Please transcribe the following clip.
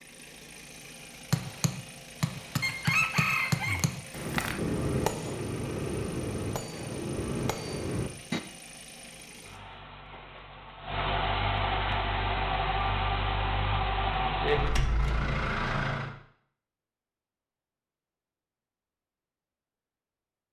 (no speech)